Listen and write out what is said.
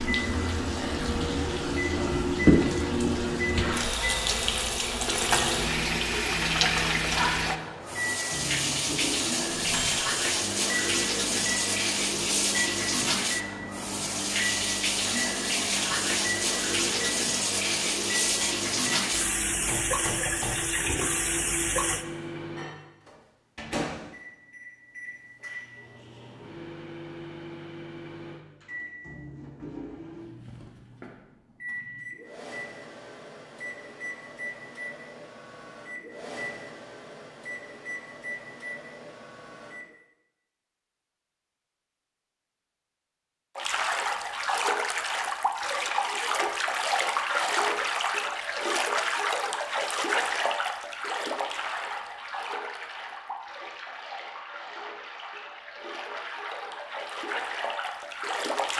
(no speech)